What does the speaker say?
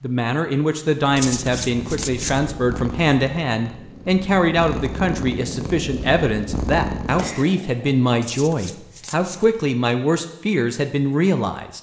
The manner in which the diamonds have been quickly transferred from hand to hand and carried out of the country is sufficient evidence that how brief had been my joy, how quickly my worst fears had been realized.